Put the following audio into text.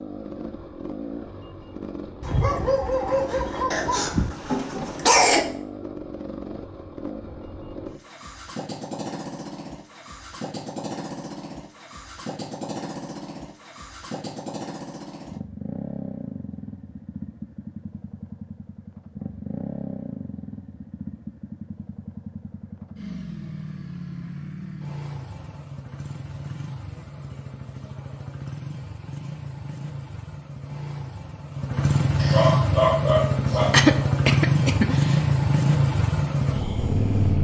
(no speech)